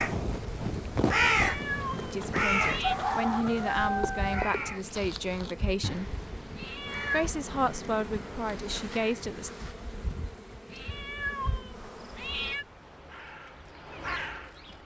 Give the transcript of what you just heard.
disappointed when he knew that Anne was going back to the States during vacation. Grace's heart swelled with pride as she gazed at the